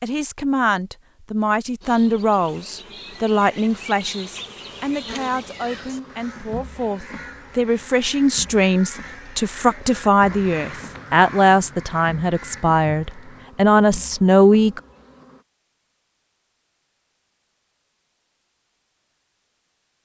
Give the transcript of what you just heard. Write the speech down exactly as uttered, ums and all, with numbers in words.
At his command the mighty thunder rolls, the lightning flashes, and the clouds open and pour forth their refreshing streams to fructify the earth. At last the time had expired, and on a snowy